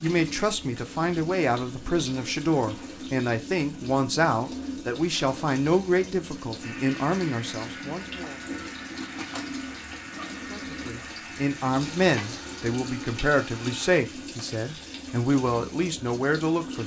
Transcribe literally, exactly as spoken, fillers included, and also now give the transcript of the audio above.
You may trust me to find a way out of the prison of Shador, and I think, once out, that we shall find no great difficulty in arming ourselves once more. In armed men, they will be comparatively safe," he said, "and we will at least know where to look for them."